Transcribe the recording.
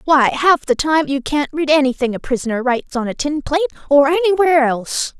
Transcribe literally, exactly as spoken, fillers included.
Why, half the time you can't read anything a prisoner writes on a tin plate or anywhere else.